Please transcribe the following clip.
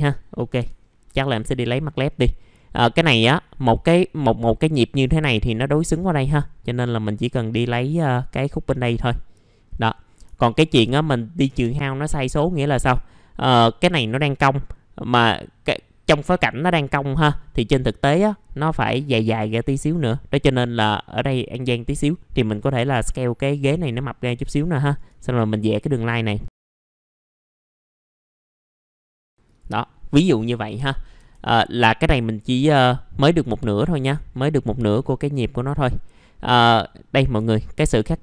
ha. Ok, chắc là em sẽ đi lấy mặt lép đi. Cái này á, một cái nhịp như thế này thì nó đối xứng qua đây ha, cho nên là mình chỉ cần đi lấy cái khúc bên đây thôi. Đó. Còn cái chuyện á mình đi trừ hao nó sai số nghĩa là sao? Cái này nó đang cong mà trong phối cảnh nó đang cong ha, thì trên thực tế á nó phải dài ra tí xíu nữa. Đó cho nên là ở đây ăn gian tí xíu thì mình có thể là scale cái ghế này nó mập ra chút xíu nè ha. Xong rồi mình vẽ cái đường line này. Đó, ví dụ như vậy ha. Là cái này mình chỉ mới được một nửa thôi nha, mới được một nửa của cái nhịp của nó thôi. Đây mọi người, cái sự khác